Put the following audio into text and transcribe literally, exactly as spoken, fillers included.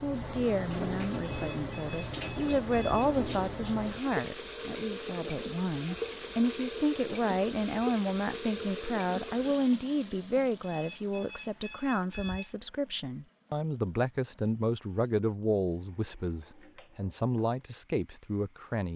Oh dear, man, replied Matilda, you have read all the thoughts of my heart, at least all but one; and if you think it right, and Ellen will not think me proud, I will indeed be very glad if you will accept a crown for my subscription. Sometimes the blackest and most rugged of walls whispers, and some light escapes through a cranny.